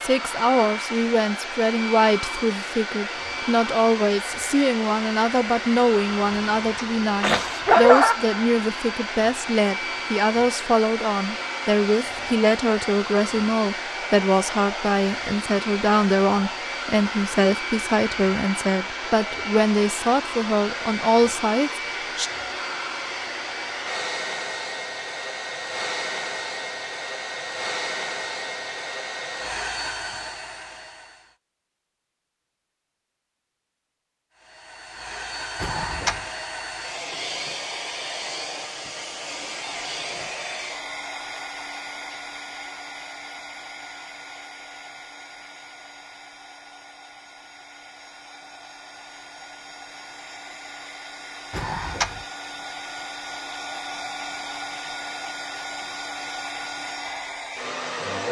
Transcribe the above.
6 hours we went spreading wide through the thicket, not always seeing one another but knowing one another to be nigh. Those that knew the thicket best led, the others followed on. Therewith he led her to a grassy knoll that was hard by, and set her down thereon, and himself beside her, and said, but when they sought for her on all sides,